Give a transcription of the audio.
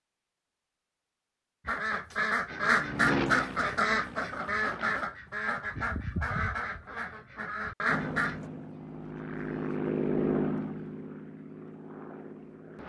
(no speech)